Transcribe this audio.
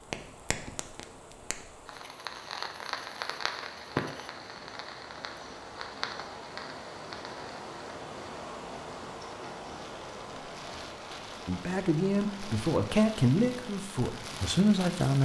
Back again before a cat can lick her foot. As soon as I found